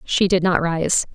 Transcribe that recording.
She did not rise.